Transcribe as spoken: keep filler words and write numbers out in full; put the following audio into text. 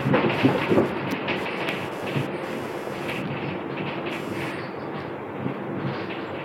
(no speech)